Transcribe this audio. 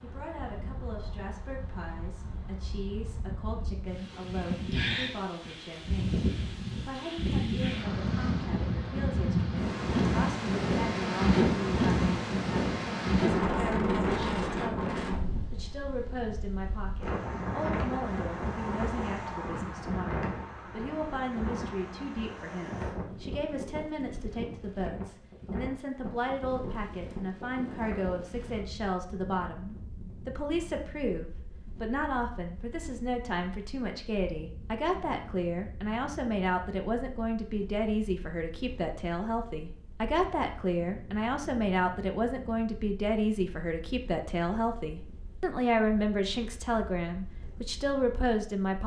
He brought out a couple of Strasbourg pies, a cheese, a cold chicken, a loaf, and 3 bottles of champagne. If I hadn't kept hearing about the tomcat in your fields yesterday, Roscoe would have had me all because of the very delicious telegram, which still reposed in my pocket. Old Mullendorf will be nosing after the business tomorrow, but he will find the mystery too deep for him. She gave us 10 minutes to take to the boats, and then sent the blighted old packet and a fine cargo of 6-inch shells to the bottom. The police approve, but not often, for this is no time for too much gaiety. I got that clear, and I also made out that it wasn't going to be dead easy for her to keep that tail healthy. Presently I remembered Schink's telegram, which still reposed in my pocket.